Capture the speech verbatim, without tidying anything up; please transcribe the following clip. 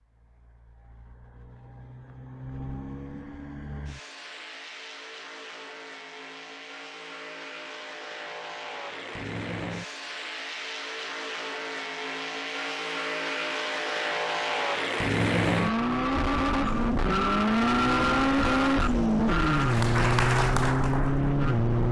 (no speech)